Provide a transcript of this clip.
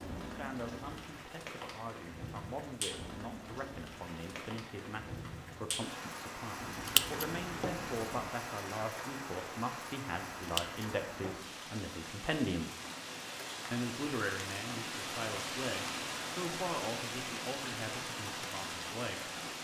Found a contestable argument about modern will not to reckon upon the infinity of matter for a constant supply. What remains therefore but that our large recourse must be had to large indexes and little compendiums. And as literary man, Mr. Silas Way, so far altogether every habit of Mr. Thomas Way.